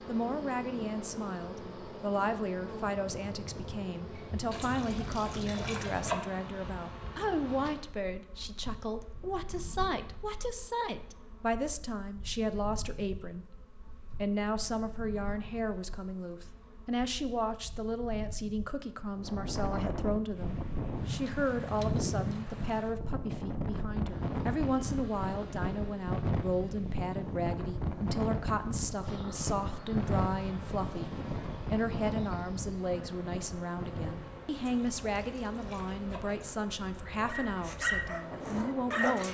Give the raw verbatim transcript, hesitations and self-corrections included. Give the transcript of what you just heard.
The more Raggedy Ann smiled, the livelier Fido's antics became, until finally he caught the end of her dress and dragged her about. "Oh, Whitebird," she chuckled, "what a sight! What a sight!" By this time she had lost her apron, and now some of her yarn hair was coming loose. And as she watched the little ants eating cookie crumbs Marcella had thrown to them, she heard all of a sudden the patter of puppy feet behind her. Every once in a while Dinah went out and rolled and patted Raggedy until her cotton stuffing was soft and dry and fluffy, and her head and arms and legs were nice and round again. "Hang Miss Raggedy on the line in the bright sunshine for half an hour," said Dinah, "and you won't know her